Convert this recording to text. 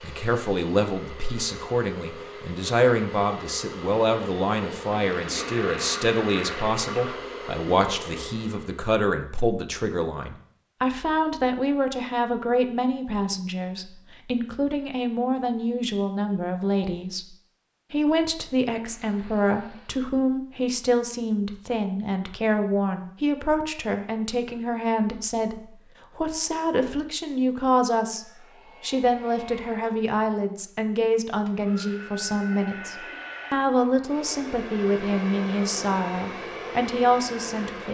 carefully leveled the piece accordingly, and desiring Bob to sit well out of the line of fire and steer as steadily as possible, I watched the heave of the cutter and pulled the trigger line. I found that we were to have a great many passengers, including a more than usual number of ladies. He went to the ex-emperor, to whom he still seemed thin and careworn. He approached her, and taking her hand, said, "What sad affliction you cause us!" She then lifted her heavy eyelids and gazed on Genji for some minutes. Have a little sympathy with him in his sorrow, and he also sent